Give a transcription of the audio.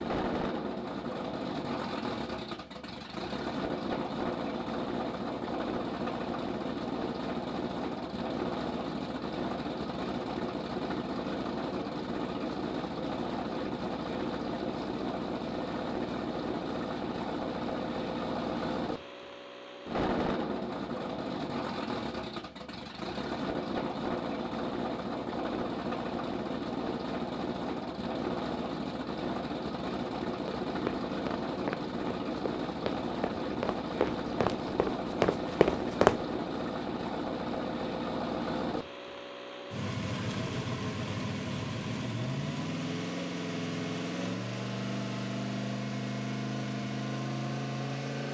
(no speech)